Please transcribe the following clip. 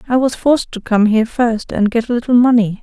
I was forced to come here first and get a little money.